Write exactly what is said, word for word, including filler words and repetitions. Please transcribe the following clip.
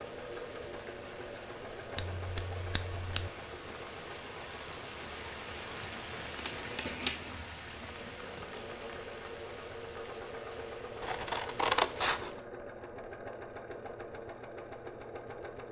(no speech)